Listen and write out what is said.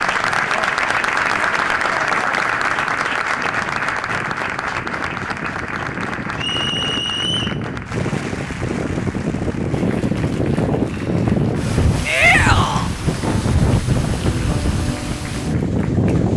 (no speech)